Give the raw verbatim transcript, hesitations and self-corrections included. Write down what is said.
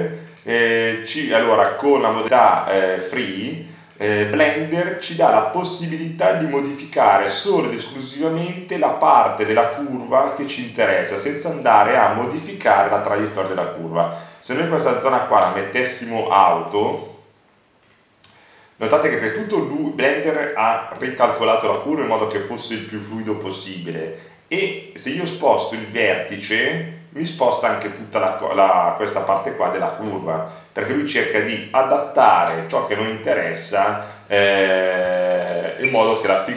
Eh, ci, allora, con la modalità eh, free, eh, Blender ci dà la possibilità di modificare solo ed esclusivamente la parte della curva che ci interessa, senza andare a modificare la traiettoria della curva. Se noi questa zona qua la mettessimo auto, notate che per tutto Blender ha ricalcolato la curva in modo che fosse il più fluido possibile, e se io sposto il vertice mi sposta anche tutta la, la, questa parte qua della curva, perché lui cerca di adattare ciò che non interessa eh, in modo che la figura